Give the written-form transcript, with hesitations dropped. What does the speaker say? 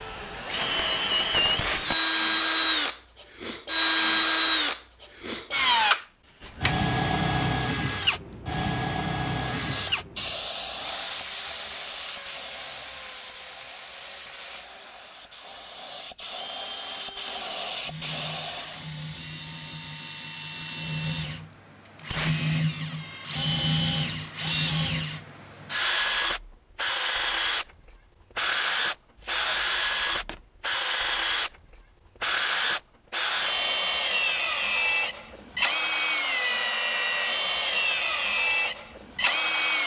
(no speech)